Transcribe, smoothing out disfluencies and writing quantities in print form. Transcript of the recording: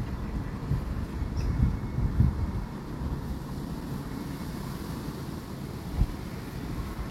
(no speech)